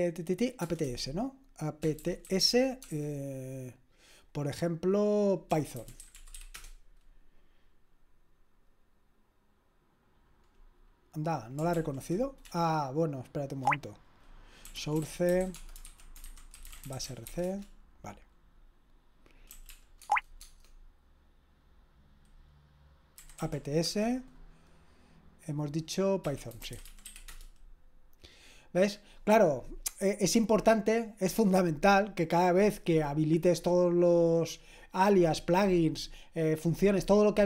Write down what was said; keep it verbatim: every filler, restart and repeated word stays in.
apts, ¿no? apts, eh, por ejemplo, Python. Anda, ¿no la ha reconocido? Ah, bueno, espérate un momento. Source, base R C, vale. apts, hemos dicho Python, sí. ¿Ves? Claro, es importante, es fundamental que cada vez que habilites todos los alias, plugins, eh, funciones, todo lo que